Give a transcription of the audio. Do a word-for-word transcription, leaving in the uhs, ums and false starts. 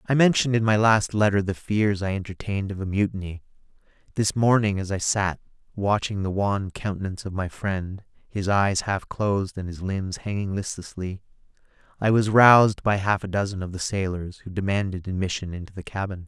I mentioned in my last letter the fears I entertained of a mutiny. This morning, as I sat, watching the wan countenance of my friend, his eyes half closed and his limbs hanging listlessly, I was roused by half a dozen of the sailors who demanded admission into the cabin.